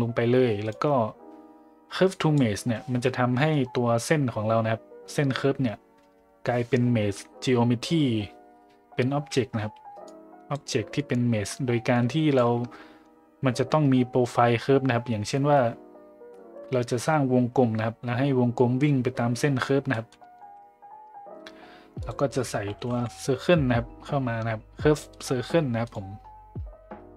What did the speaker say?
ลงไปเลยแล้วก็ curve to mesh เนี่ยมันจะทำให้ตัวเส้นของเรานะครับเส้น curve เนี่ยกลายเป็น mesh geometry เป็น object นะครับ object ที่เป็น mesh โดยการที่มันจะต้องมีโปรไฟล์ curve นะครับอย่างเช่นว่าเราจะสร้างวงกลมนะครับแล้วให้วงกลมวิ่งไปตามเส้น curve นะครับแล้วก็จะใส่ตัว circle นะครับเข้ามานะครับ curve circle นะครับผม